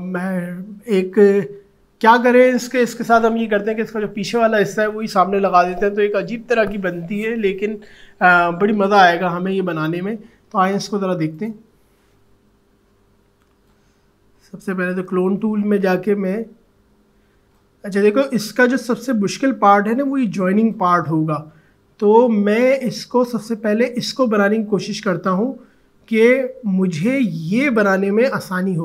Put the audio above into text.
एक क्या करें इसके साथ हम ये करते हैं कि इसका जो पीछे वाला हिस्सा है वही सामने लगा देते हैं, तो एक अजीब तरह की बनती है, लेकिन बड़ी मज़ा आएगा हमें ये बनाने में। तो आइए इसको ज़रा देखते हैं। सबसे पहले तो क्लोन टूल में जाके मैं, अच्छा देखो इसका जो सबसे मुश्किल पार्ट है ना वो ये जॉइनिंग पार्ट होगा। तो मैं इसको सबसे पहले इसको बनाने की कोशिश करता हूँ कि मुझे ये बनाने में आसानी हो।